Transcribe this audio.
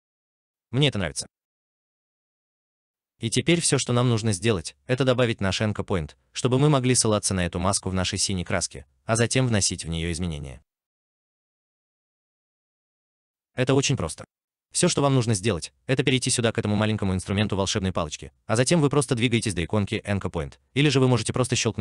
Мне это нравится. И теперь все, что нам нужно сделать, это добавить наш EncoPoint, чтобы мы могли ссылаться на эту маску в нашей синей краске, а затем вносить в нее изменения. Это очень просто. Все, что вам нужно сделать, это перейти сюда к этому маленькому инструменту волшебной палочки, а затем вы просто двигаетесь до иконки EncoPoint, или же вы можете просто щелкнуть